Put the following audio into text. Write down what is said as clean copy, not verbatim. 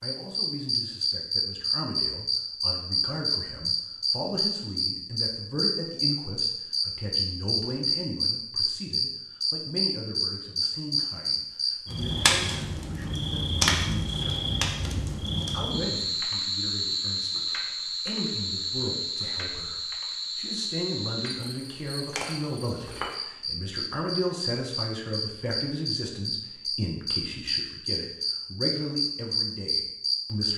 I have also reason to suspect that Mr. Armadale, out of regard for him, followed his lead, and that the verdict at the inquest, attaching no blame to anyone, proceeded, like many other verdicts of the same kind. Already, he reiterated earnestly, anything in the world to help her. She is staying in London under the care of a female relative, and Mr. Armadale satisfies her of the fact of his existence, in case she should forget it, regularly every day. Mr.